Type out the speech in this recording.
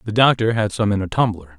The doctor had some in a tumbler.